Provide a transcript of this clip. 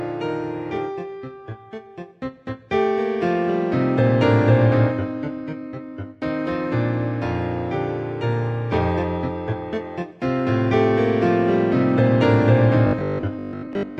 (no speech)